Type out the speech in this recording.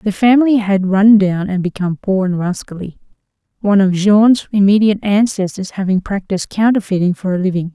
The family had run down and become poor and rascally, one of Jean's immediate ancestors having practiced counterfeiting for a living.